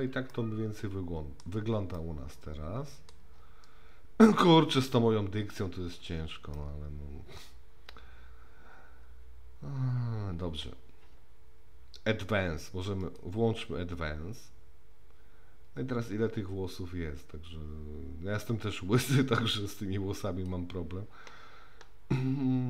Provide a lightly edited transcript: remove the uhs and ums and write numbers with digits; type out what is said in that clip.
I tak to mniej więcej wygląda u nas teraz. Kurczę, z tą moją dykcją to jest ciężko, no ale no. Dobrze. Advance, włączmy Advance. No i teraz ile tych włosów jest, także ja jestem też łysy, także z tymi włosami mam problem.